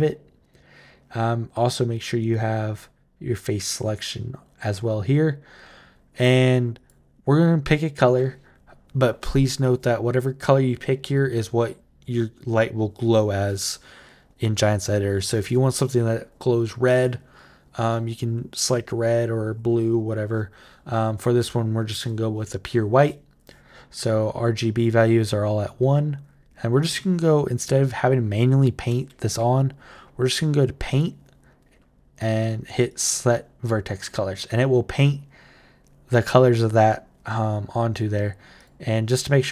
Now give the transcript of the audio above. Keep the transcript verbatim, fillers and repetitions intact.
it. Um, also make sure you have your face selection as well here. And we're going to pick a color, but please note that whatever color you pick here is what your light will glow as in Giants Editor. So if you want something that glows red, um, you can select red or blue, whatever. Um, for this one, we're just going to go with a pure white. So R G B values are all at one. And we're just going to go, instead of having to manually paint this on, we're just going to go to paint and hit set vertex colors. And it will paint the colors of that um, onto there. And just to make sure